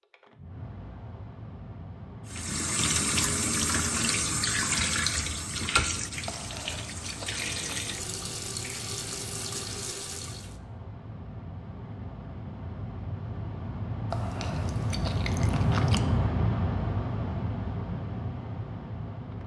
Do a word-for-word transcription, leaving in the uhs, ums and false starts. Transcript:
(no speech)